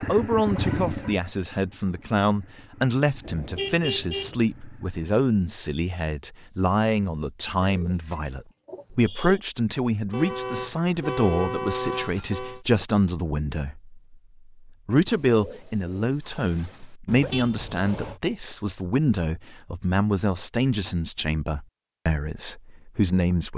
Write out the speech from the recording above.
Oberon took off the ass's head from the clown and left him to finish his sleep with his own silly head lying on the thyme and violet. We approached until we had reached the side of a door that was situated just under the window. Rouletabille, in a low tone, made me understand that this was the window of Mademoiselle Stangerson's chamber, whose names